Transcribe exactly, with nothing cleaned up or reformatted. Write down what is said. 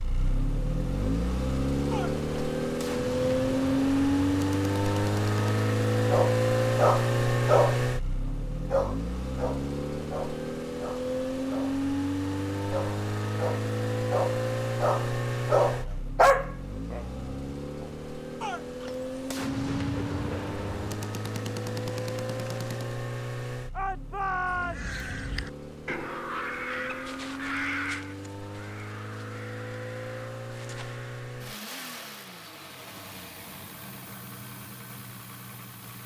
(no speech)